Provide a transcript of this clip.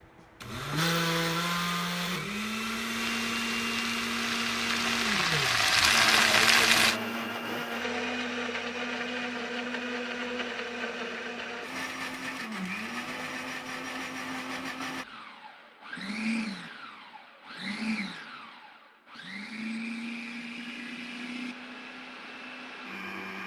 (no speech)